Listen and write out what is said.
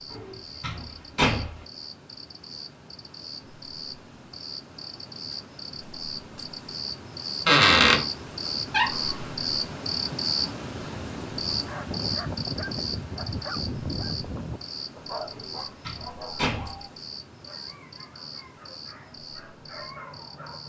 (no speech)